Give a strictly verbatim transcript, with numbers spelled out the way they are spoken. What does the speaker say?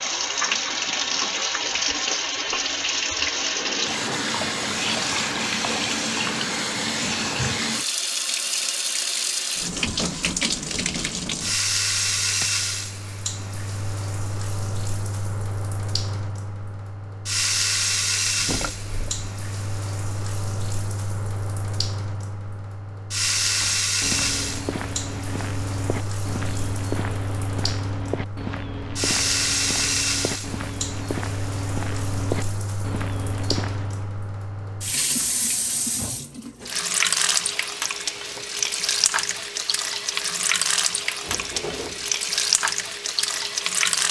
(no speech)